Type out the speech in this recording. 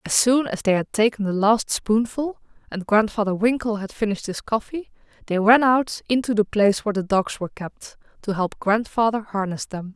As soon as they had taken the last spoonful and Grandfather Winkle had finished his coffee, they ran out into the place where the dogs were kept to help Grandfather harness them.